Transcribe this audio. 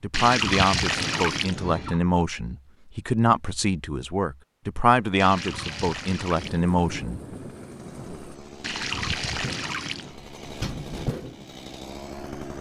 Deprived of the objects of both intellect and emotion, he could not proceed to his work. Deprived of the objects of both intellect and emotion.